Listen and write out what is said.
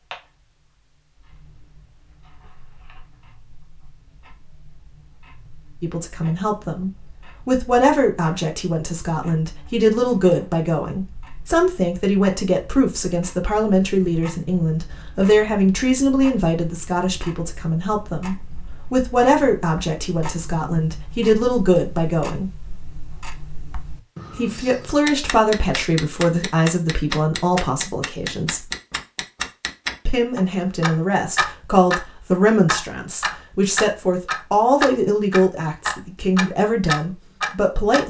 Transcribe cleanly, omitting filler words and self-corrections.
People to come and help them. With whatever object he went to Scotland, he did little good by going. Some think that he went to get proofs against the parliamentary leaders in England of their having treasonably invited the Scottish people to come and help them. With whatever object he went to Scotland, he did little good by going. He flourished Father Petre before the eyes of the people on all possible occasions. Pym and Hampden and the rest, called the Remonstrance, which set forth all the illegal acts that the king had ever done, but politely